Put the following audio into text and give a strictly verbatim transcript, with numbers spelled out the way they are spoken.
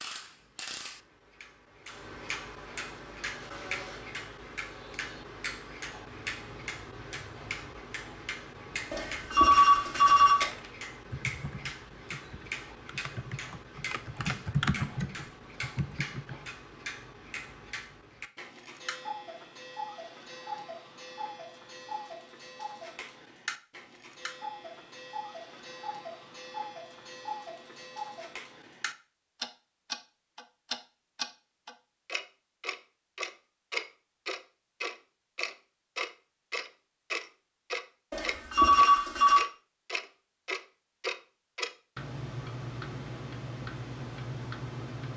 (no speech)